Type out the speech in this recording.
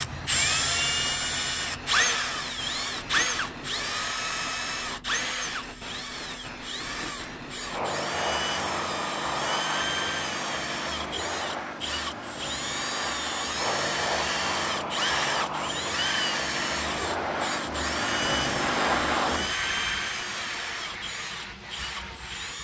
(no speech)